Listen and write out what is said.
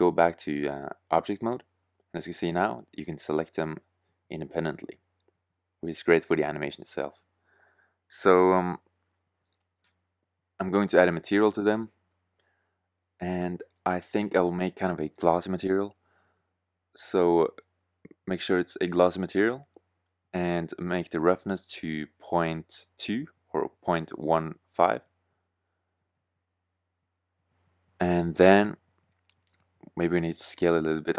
go back to object mode. And as you see now, you can select them independently, which is great for the animation itself. So I'm going to add a material to them, and I think I'll make kind of a glossy material. So make sure it's a glossy material and make the roughness to 0.2 or 0.15. And then maybe we need to scale a little bit